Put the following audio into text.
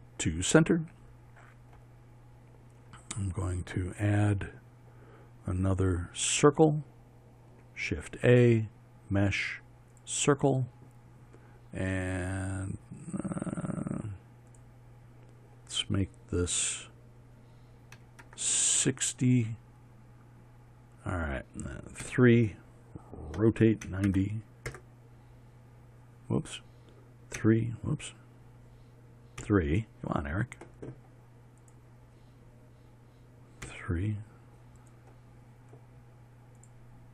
to center. I'm going to add another circle, Shift A, mesh, circle, and let's make this 60. All right, 3, rotate 90. Whoops. 3, whoops. 3, come on, Eric. 3.